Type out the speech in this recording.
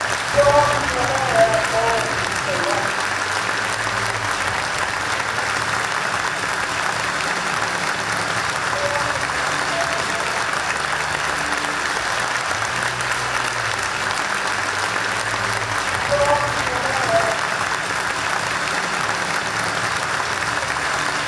(no speech)